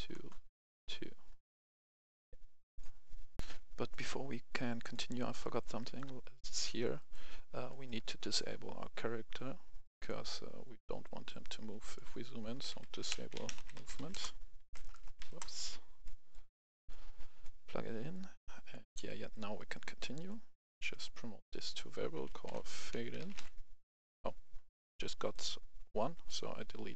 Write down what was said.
2, 2. But before we can continue, I forgot something. It's here. We need to disable our character because we don't want him to move if we zoom in. So disable movement. Whoops. Plug it in. And yeah, now we can continue. Just promote this to variable called fade in. Oh, just got 1, so I delete